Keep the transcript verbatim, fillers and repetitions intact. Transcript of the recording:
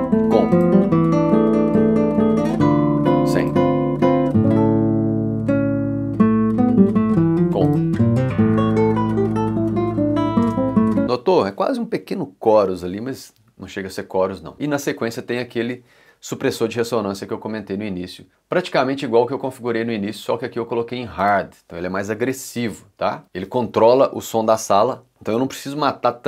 com, sem, com. Notou? É quase um pequeno chorus ali, mas não chega a ser chorus não. E na sequência tem aquele supressor de ressonância que eu comentei no início. Praticamente igual que eu configurei no início, só que aqui eu coloquei em hard. Então ele é mais agressivo, tá? Ele controla o som da sala, então eu não preciso matar